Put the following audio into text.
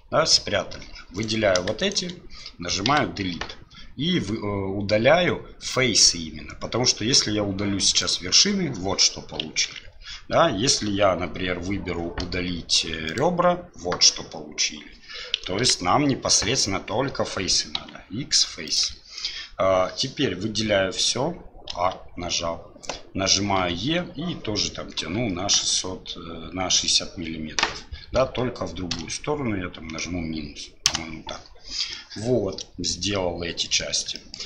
Да, спрятали. Выделяю вот эти, нажимаю Delete. И удаляю фейсы именно. Потому что если я удалю сейчас вершины, вот что получили. Да, если я, например, выберу удалить ребра, вот что получили. То есть нам непосредственно только фейсы надо. X-face. Теперь выделяю все. Нажал. Нажимаю E и тоже там тяну на 60 миллиметров. Да, только в другую сторону я там нажму минус. По-моему, так. Вот, сделал эти части.